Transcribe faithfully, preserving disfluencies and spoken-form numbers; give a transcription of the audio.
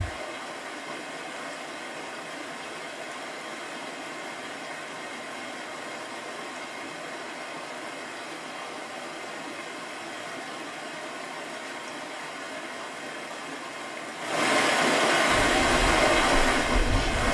(no speech)